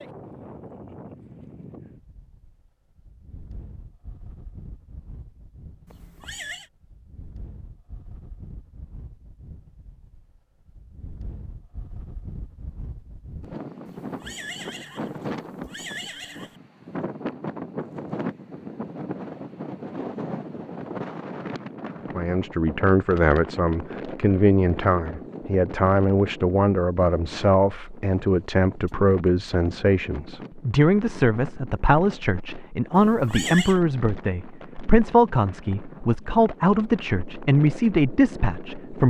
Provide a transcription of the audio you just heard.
Plans to return for them at some convenient time. He had time in which to wonder about himself and to attempt to probe his sensations. During the service at the palace church in honor of the emperor's birthday, Prince Volkonsky was called out of the church and received a dispatch from